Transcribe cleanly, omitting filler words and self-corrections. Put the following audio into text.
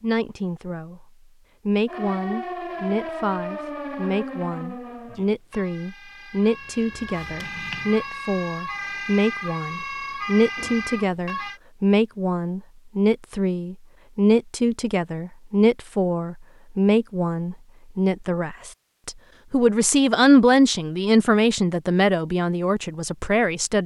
19th row. Make 1, knit 5, make 1, knit 3, knit 2 together, knit 4, make 1, knit 2 together, make 1, knit 3, knit 2 together, knit 4, make 1, knit the rest. Who would receive unblenching the information that the meadow beyond the orchard was a prairie stood